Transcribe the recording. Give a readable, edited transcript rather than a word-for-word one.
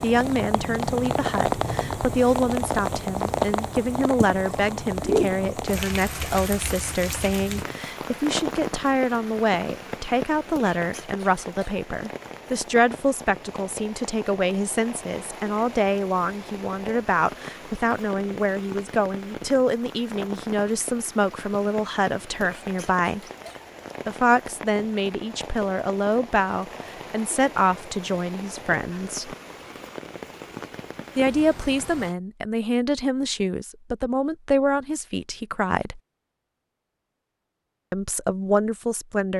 The young man turned to leave the hut, but the old woman stopped him, and giving him a letter, begged him to carry it to her next eldest sister, saying, "If you should get tired on the way, take out the letter and rustle the paper." This dreadful spectacle seemed to take away his senses, and all day long he wandered about without knowing where he was going, till in the evening he noticed some smoke from a little hut of turf nearby. The fox then made each pillar a low bow and set off to join his friends. The idea pleased the men, and they handed him the shoes, but the moment they were on his feet he cried. Glimpse of wonderful splendor